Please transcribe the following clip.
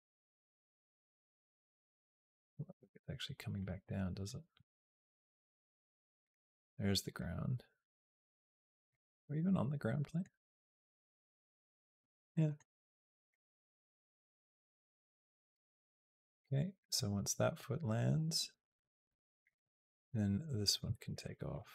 It's actually coming back down, does it? There's the ground. Are we even on the ground plane? Yeah. Okay, so once that foot lands, then this one can take off.